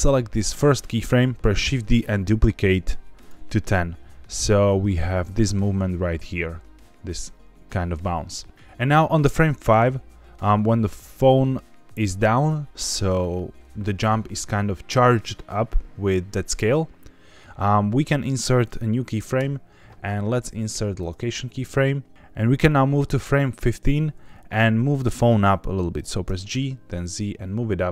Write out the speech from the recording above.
select this first keyframe, press Shift D and duplicate to 10. So we have this movement right here, this kind of bounce. And now on the frame 5, when the phone is down, so the jump is kind of charged up with that scale, we can insert a new keyframe, and let's insert the location keyframe, and we can now move to frame 15 and move the phone up a little bit. So press G, then Z and move it up